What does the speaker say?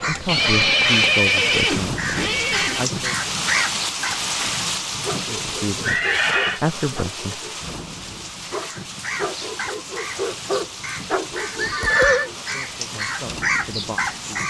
I thought these guys were breaking. After breaking. To the box.